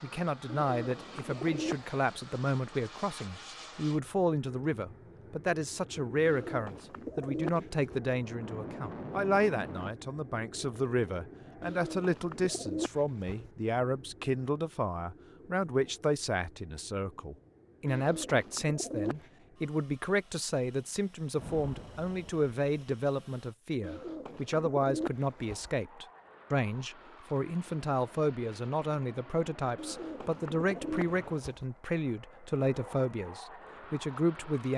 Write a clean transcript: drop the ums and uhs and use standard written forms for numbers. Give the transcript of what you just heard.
We cannot deny that if a bridge should collapse at the moment we are crossing, we would fall into the river, but that is such a rare occurrence that we do not take the danger into account. I lay that night on the banks of the river, and at a little distance from me the Arabs kindled a fire, round which they sat in a circle. In an abstract sense, then, it would be correct to say that symptoms are formed only to evade development of fear, which otherwise could not be escaped. Strange, for infantile phobias are not only the prototypes, but the direct prerequisite and prelude to later phobias, which are grouped with the